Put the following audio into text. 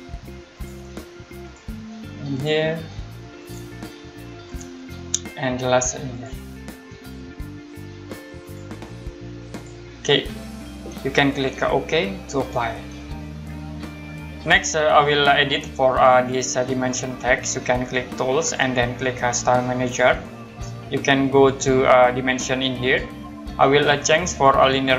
in here, and the last in here. Okay, you can click OK to apply. Next, I will edit for this dimension text. You can click Tools and then click Style Manager. You can go to dimension in here. I will change for a linear